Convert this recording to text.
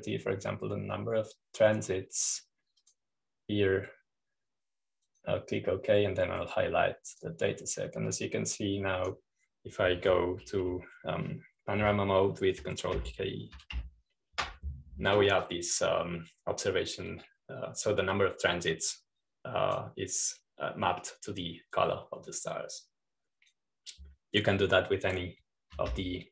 for example, the number of transits here. I'll click OK, and then I'll highlight the data set. And as you can see now, if I go to panorama mode with Control-K, now we have this observation. So the number of transits is mapped to the color of the stars. You can do that with any of the